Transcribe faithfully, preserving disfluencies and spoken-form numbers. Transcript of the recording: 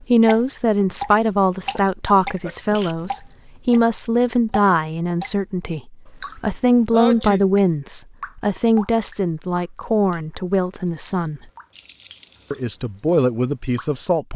He knows that in spite of all the stout talk of his fellows, he must live and die in uncertainty, a thing blown by the winds, a thing destined like corn to wilt in the sun. Is to boil it with a piece of salt